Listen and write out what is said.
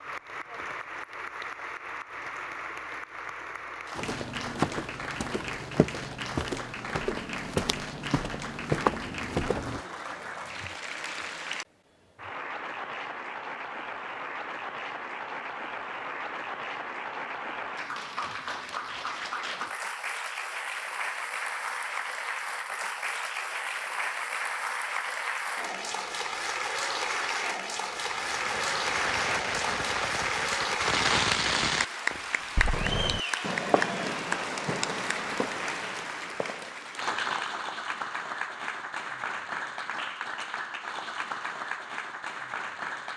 (no speech)